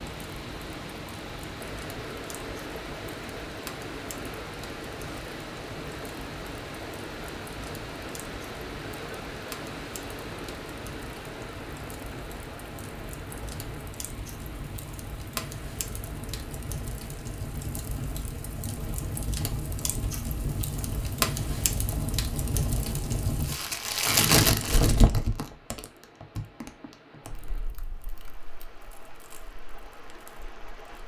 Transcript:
(no speech)